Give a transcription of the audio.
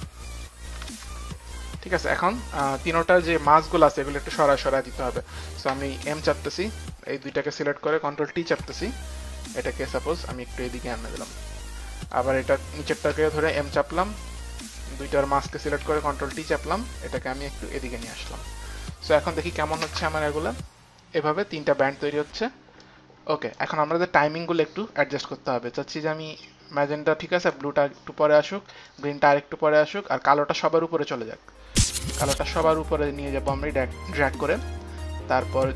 ঠিক আছে, এখন তিনটা যে মাছগুলো আছে এগুলো একটু সরাসরি দিতে হবে। সো আমি এম চাপতেছি, এই দুইটাকে সিলেক্ট করে কন্ট্রোল টি চাপতেছি, এটাকে সাপোজ আমি একটু এদিকে আনে দিলাম। আবার এটা নিচেরটাকে ধরে এম চাপলাম, দুইটার মাছকে সিলেক্ট করে কন্ট্রোল টি চাপলাম, এটাকে আমি একটু এদিকে নিয়ে আসলাম। সো এখন দেখি কেমন হচ্ছে আমার এগুলো। এভাবে তিনটা ব্যান্ড তৈরি হচ্ছে। ওকে, এখন আমাদের টাইমিংগুলো একটু অ্যাডজাস্ট করতে হবে। চাচ্ছি যে আমি ম্যাজেন্টা ঠিক আছে, ব্লুটা একটু পরে আসুক, গ্রিনটা আর একটু পরে আসুক, আর কালোটা সবার উপরে চলে যাক। কালোটা সবার উপরে নিয়ে যাবো আমরা ড্র্যাগ করে। তারপর